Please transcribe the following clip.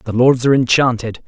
The lords are enchanted.